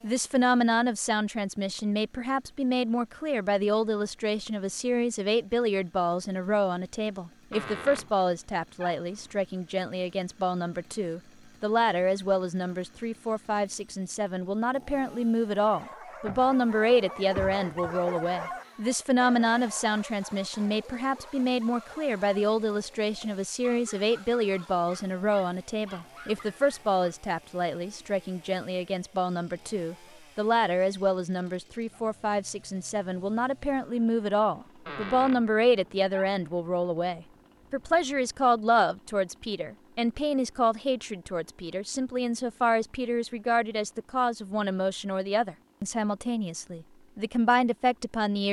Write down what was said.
This phenomenon of sound transmission may perhaps be made more clear by the old illustration of a series of 8 billiard balls in a row on a table. If the first ball is tapped lightly, striking gently against ball number 2, the latter, as well as numbers 3, 4, 5, 6, and 7, will not apparently move at all. But ball number 8 at the other end will roll away. This phenomenon of sound transmission may perhaps be made more clear by the old illustration of a series of 8 billiard balls in a row on a table. If the first ball is tapped lightly, striking gently against ball number 2, the latter, as well as numbers 3, 4, 5, 6, and 7, will not apparently move at all. But ball number 8 at the other end will roll away. For pleasure is called love towards Peter, and pain is called hatred towards Peter, simply insofar as Peter is regarded as the cause of one emotion or the other, simultaneously. The combined effect upon the